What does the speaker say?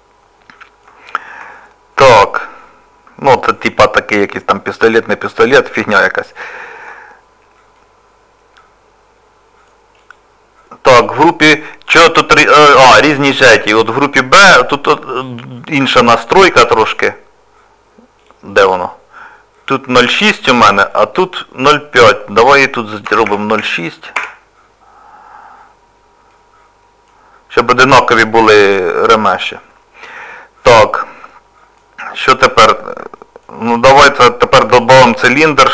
Так. Ну, це типа такий якийсь там пістолет, не пістолет, фігня якась. Так, в групі, що тут, різні жеті. От в групі Б, тут інша настройка трошки. Де воно? Тут 0,6 у мене, а тут 0,5. Давай тут зробимо 0,6. Щоб одинакові були ремеші. Так. Що тепер? Ну давайте тепер додамо циліндр.